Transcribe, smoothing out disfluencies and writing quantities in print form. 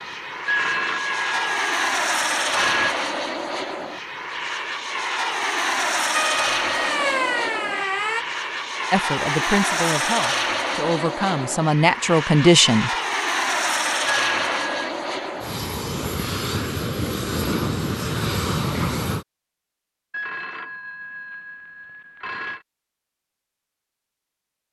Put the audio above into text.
Effort of the principle of health to overcome some unnatural condition.